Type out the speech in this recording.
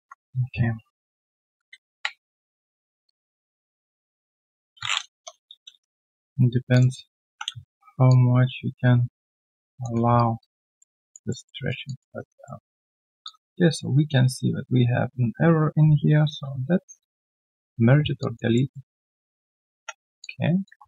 Okay. It depends how much you can allow the stretching, but yes, so we can see that we have an error in here, so let's merge it or delete it. Okay,